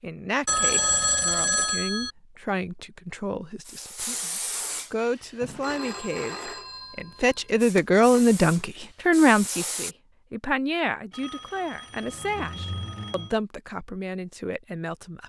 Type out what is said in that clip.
In that case, growled the king, trying to control his disappointment, go to the slimy cave and fetch either the girl and the donkey. Turn round, Sisi. A panier, I do declare, and a sash. I'll dump the copper man into it and melt him up.